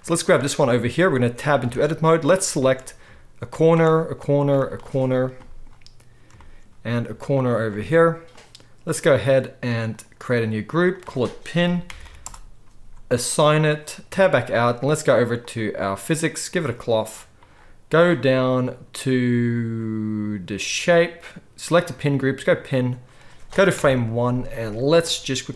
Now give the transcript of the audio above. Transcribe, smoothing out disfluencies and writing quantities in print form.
So let's grab this one over here. We're going to tab into edit mode. Let's select a corner, a corner, a corner, and a corner over here. Let's go ahead and create a new group, call it pin, assign it, tab back out, and let's go over to our physics, give it a cloth, go down to the shape, select the pin groups, go pin, go to frame 1, and let's just quickly